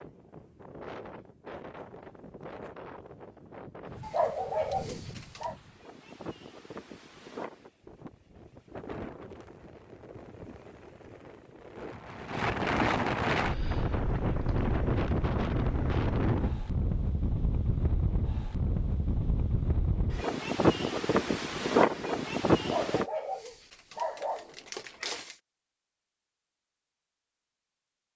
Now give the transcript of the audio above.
(no speech)